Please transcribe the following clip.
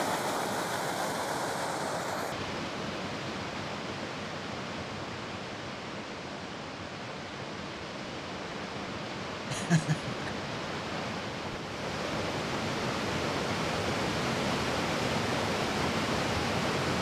(no speech)